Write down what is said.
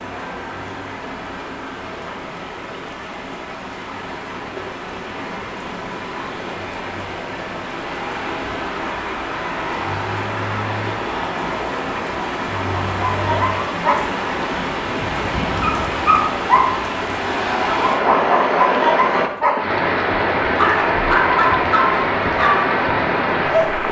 (no speech)